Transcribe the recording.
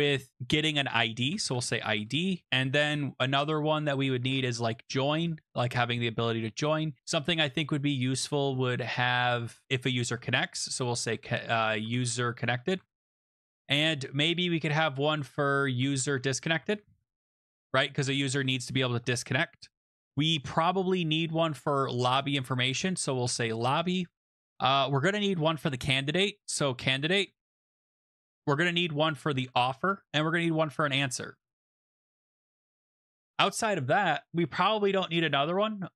with getting an ID. So we'll say ID. And then another one that we would need is like join, like having the ability to join. Something I think would be useful would have if a user connects. So we'll say user connected. And maybe we could have one for user disconnected, right? Because a user needs to be able to disconnect. We probably need one for lobby information. So we'll say lobby. We're going to need one for the candidate. So candidate. We're going to need one for the offer, and we're going to need one for an answer. Outside of that, we probably don't need another one.